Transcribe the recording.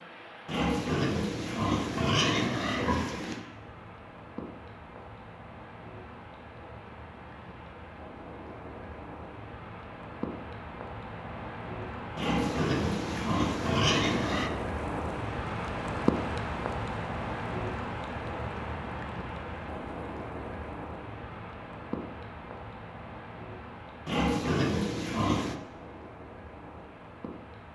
(no speech)